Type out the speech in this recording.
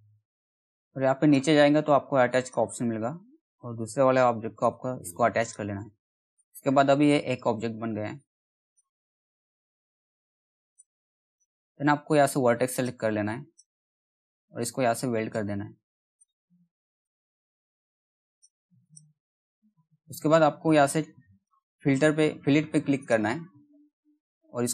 और यहाँ पे नीचे जाएंगे तो आपको अटैच का ऑप्शन मिलेगा और दूसरे वाले ऑब्जेक्ट को आपको इसको अटैच कर लेना है। इसके बाद अभी ये एक ऑब्जेक्ट बन गया है। देन आपको यहाँ से वर्टेक्स सेलेक्ट कर लेना है और इसको यहाँ से वेल्ड कर देना है। उसके बाद आपको यहाँ से फिल्टर पे फिलेट पे क्लिक करना है और